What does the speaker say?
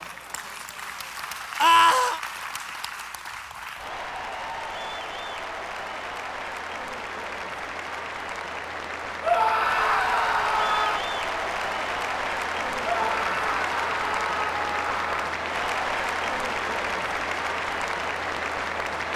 (no speech)